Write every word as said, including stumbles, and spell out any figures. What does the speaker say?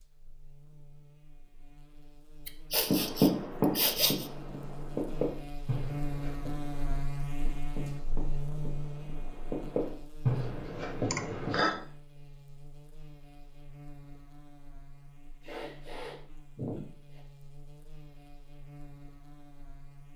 (no speech)